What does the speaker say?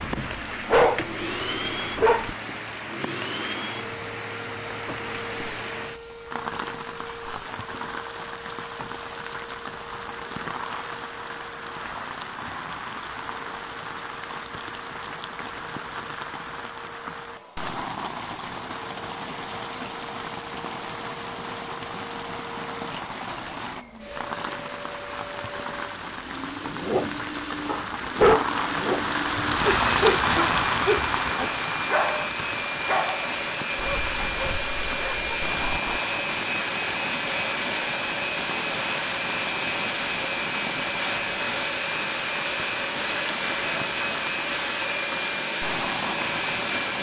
(no speech)